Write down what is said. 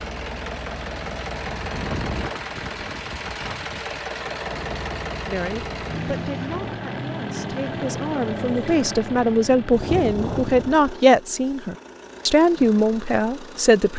Mary, but did not at once take his arm from the waist of Mademoiselle Bourienne, who had not yet seen her. "Stand you, mon père," said the